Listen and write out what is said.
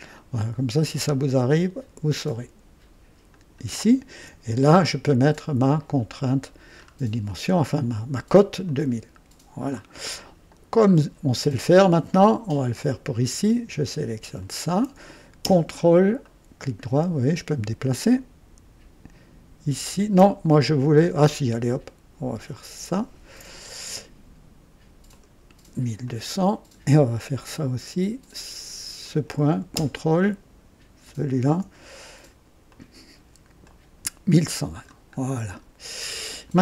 Voilà, comme ça, si ça vous arrive, vous saurez. Ici, et là, je peux mettre ma contrainte de dimension, enfin ma cote 2000. Voilà. Comme on sait le faire maintenant, on va le faire pour ici. Je sélectionne ça. CTRL, clic droit, vous voyez, je peux me déplacer. Ici, non, moi je voulais... Ah si, allez hop, on va faire ça. 1200. Et on va faire ça aussi. Ce point, CTRL, celui-là. 1120. Voilà.